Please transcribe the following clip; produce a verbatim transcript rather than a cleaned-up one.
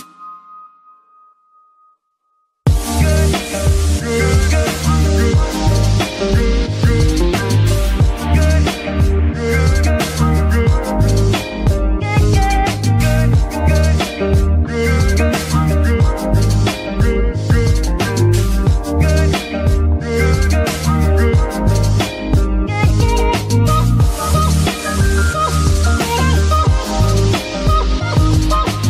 (no speech)